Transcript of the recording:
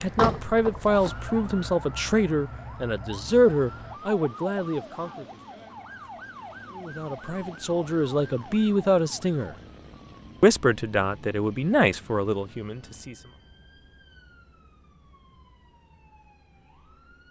Had not Private Files proved himself a traitor and a deserter, I would gladly have conquered his band. Without a private soldier is like a bee without a stinger. Whispered to Dot that it would be nice for a little human to see some